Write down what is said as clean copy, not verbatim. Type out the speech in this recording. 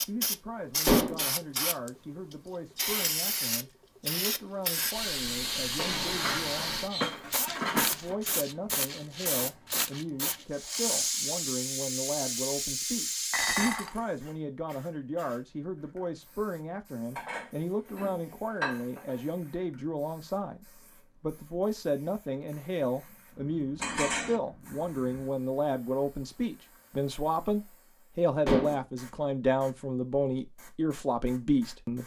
He was surprised when he had gone 100 yards. He heard the boys spurring after him, and he looked around inquiringly as young Dave drew alongside. The boy said nothing, and Hale, amused, kept still, wondering when the lad would open speech. He was surprised when he had gone 100 yards. He heard the boys spurring after him, and he looked around inquiringly as young Dave drew alongside. But the boy said nothing, and Hale, amused, kept still, wondering when the lad would open speech. "Been swapping?" Hale had to laugh as he climbed down from the bony, ear-flopping beast. And the